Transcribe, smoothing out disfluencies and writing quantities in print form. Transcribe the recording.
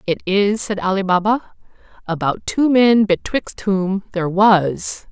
"It is," said Ali Baba, "about 2 men betwixt whom there was